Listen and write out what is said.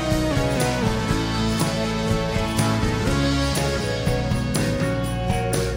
(no speech)